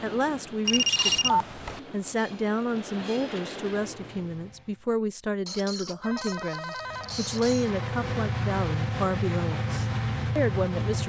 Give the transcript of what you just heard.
At last we reached the top, and sat down on some boulders to rest a few minutes before we started down to the hunting ground, which lay in a cup like valley far below us. I declared when Mr.